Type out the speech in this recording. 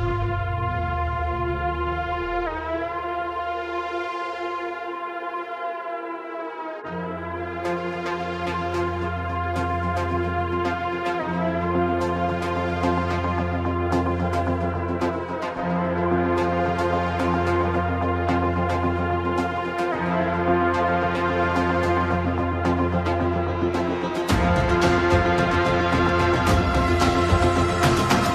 (no speech)